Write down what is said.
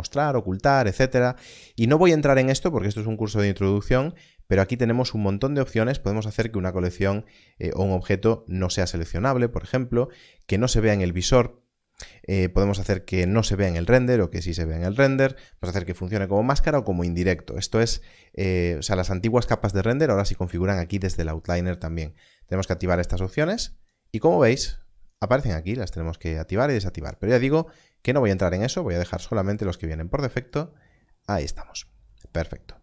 mostrar, ocultar, etcétera. Y no voy a entrar en esto porque esto es un curso de introducción, pero aquí tenemos un montón de opciones. Podemos hacer que una colección o un objeto no sea seleccionable, por ejemplo, que no se vea en el visor. Podemos hacer que no se vea en el render o que sí se vea en el render. Podemos hacer que funcione como máscara o como indirecto. Esto es, o sea, las antiguas capas de render ahora se configuran aquí desde el outliner también. Tenemos que activar estas opciones y como veis aparecen aquí, las tenemos que activar y desactivar. Pero ya digo que no voy a entrar en eso, voy a dejar solamente los que vienen por defecto. Ahí estamos. Perfecto.